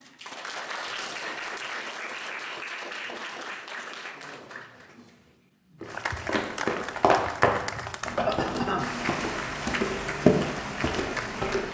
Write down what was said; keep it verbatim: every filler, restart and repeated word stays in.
(no speech)